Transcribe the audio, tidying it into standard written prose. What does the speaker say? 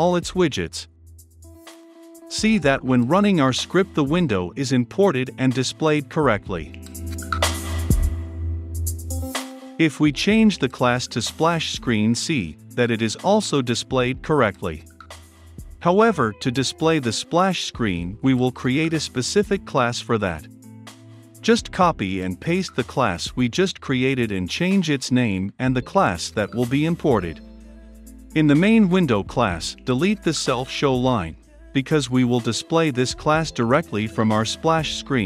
all its widgets. See that when running our script the window is imported and displayed correctly. If we change the class to splash screen, see that it is also displayed correctly. However, to display the splash screen, we will create a specific class for that. Just copy and paste the class we just created and change its name and the class that will be imported. In the main window class, delete the self-show line, because we will display this class directly from our splash screen.